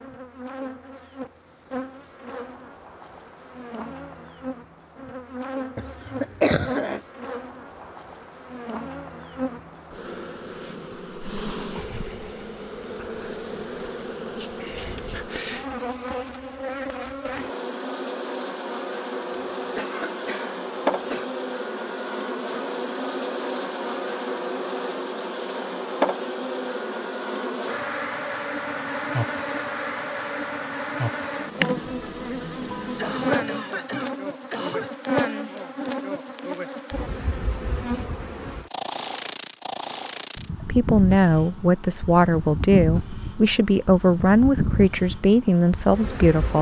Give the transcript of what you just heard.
People know what this water will do. We should be overrun with creatures bathing themselves beautiful.